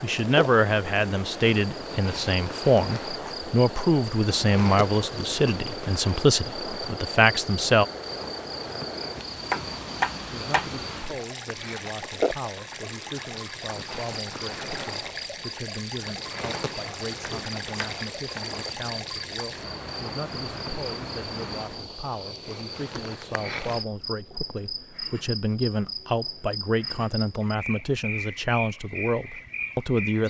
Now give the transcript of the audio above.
We should never have had them stated in the same form, nor proved with the same marvellous lucidity and simplicity with the facts themselves. It is not to be supposed that he had lost his power, for he frequently found problems very quickly, which had been given out by great continental mathematicians that challenged his will. It is not to be supposed that he had lost his power, for he frequently solved problems very quickly, which had been given out by great continental mathematicians as a challenge to the world. To the earth